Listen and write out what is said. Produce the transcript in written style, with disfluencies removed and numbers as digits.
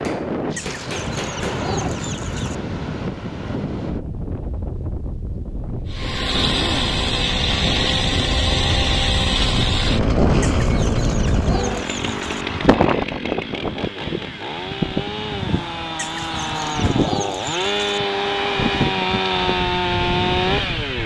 (no speech)